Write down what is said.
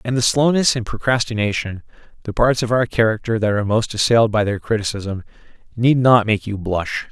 And the slowness and procrastination, the parts of our character that are most assailed by their criticism, need not make you blush.